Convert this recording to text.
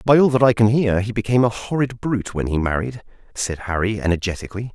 "By all that I can hear, he became a horrid brute when he married," said Harry energetically.